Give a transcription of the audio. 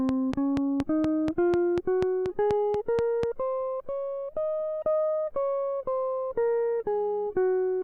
(no speech)